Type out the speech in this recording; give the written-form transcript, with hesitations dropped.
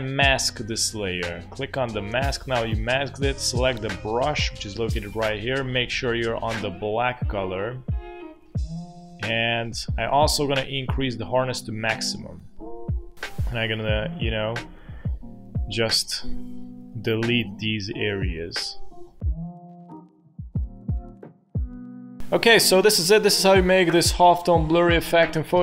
Mask this layer. Click on the mask. Now you masked it. Select the brush, which is located right here. Make sure you're on the black color. And I'm also gonna increase the hardness to maximum. And I'm gonna, you know, just delete these areas. Okay, so this is it. This is how you make this half-tone blurry effect in Photoshop.